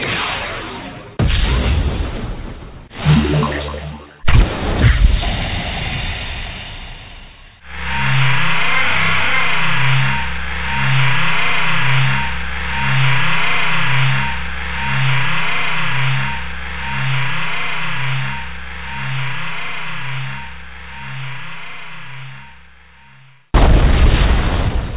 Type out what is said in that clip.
(no speech)